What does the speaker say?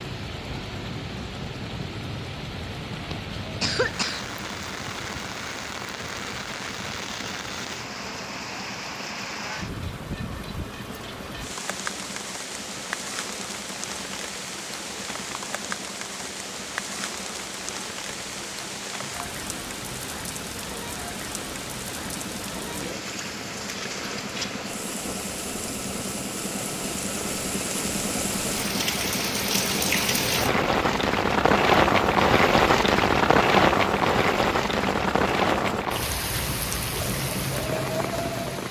(no speech)